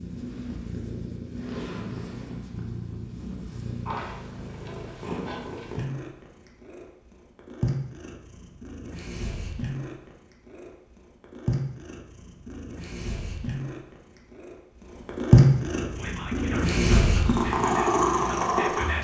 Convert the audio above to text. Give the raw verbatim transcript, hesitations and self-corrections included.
Play my Twitter.